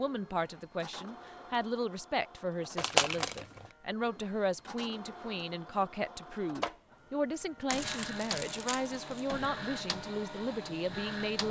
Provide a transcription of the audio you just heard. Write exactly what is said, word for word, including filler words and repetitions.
woman part of the question had little respect for her sister Elizabeth, and wrote to her as queen to queen and coquette to prude. Your disinclination to marriage arises from your not wishing to lose the liberty of being made